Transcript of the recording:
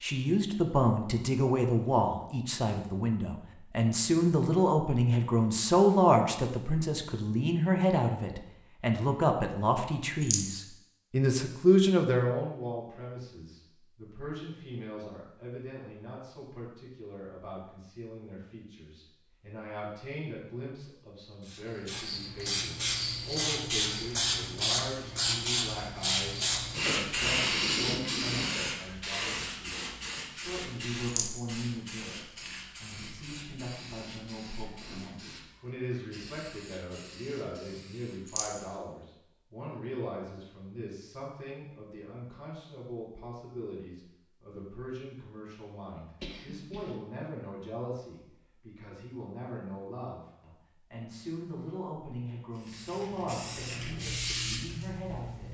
She used the bone to dig away the wall each side of the window, and soon the little opening had grown so large that the Princess could lean her head out of it and look up at lofty trees. In the seclusion of their own walled premises, the Persian females are evidently not so particular about concealing their features, and I obtained a glimpse of some very pretty faces, oval faces with large, beady black eyes, set with short, sunset and wide cheeks. Shortly we were before Nimeguen, and the siege conducted by General Pope ended. When it is reflected that a lira is nearly $5, one realizes from this something of the unconscionable possibilities of the Persian commercial mind. This boy will never know jealousy, because he will never know love. And soon the little opening had grown so large that the Princess could lean her head out of it